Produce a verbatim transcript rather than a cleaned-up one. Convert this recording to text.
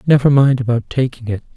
Never mind about taking it.